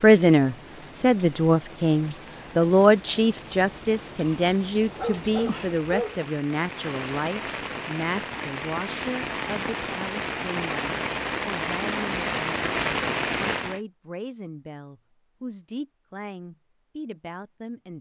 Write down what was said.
"Prisoner," said the Dwarf King, "the Lord Chief Justice condemns you to be, for the rest of your natural life, Master Washer of the palace windows, a great brazen bell, whose deep clang beat about them and